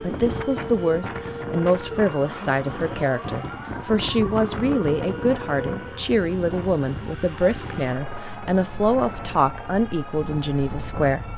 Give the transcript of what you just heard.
But this was the worst and most frivolous side of her character, for she was really a good-hearted, cheery little woman, with a brisk manner and a flow of talk unequalled in Geneva Square.